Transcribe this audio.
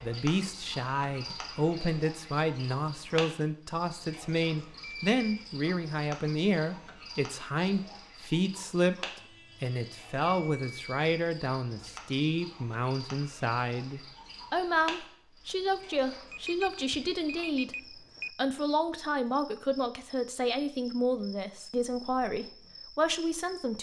The beast shied, opened its wide nostrils and tossed its mane. Then, rearing high up in the air, its hind feet slipped, and it fell with its rider down the steep mountainside. Oh, ma'am, she loved you. She loved you, she did indeed. And for a long time, Margaret could not get her to say anything more than this. His inquiry. Where shall we send them to?